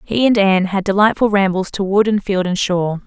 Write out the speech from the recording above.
He and Anne had delightful rambles to wood and field and shore.